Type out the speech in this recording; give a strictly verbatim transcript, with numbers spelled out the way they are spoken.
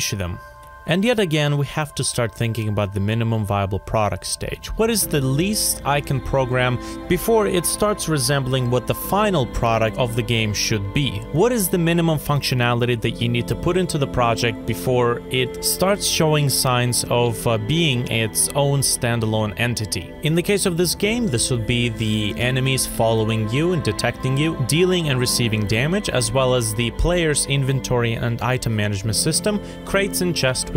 them. And yet again, we have to start thinking about the minimum viable product stage. What is the least I can program before it starts resembling what the final product of the game should be? What is the minimum functionality that you need to put into the project before it starts showing signs of uh, being its own standalone entity? In the case of this game, this would be the enemies following you and detecting you, dealing and receiving damage, as well as the player's inventory and item management system, crates and chests,